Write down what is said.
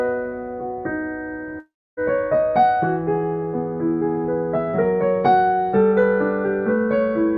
(no speech)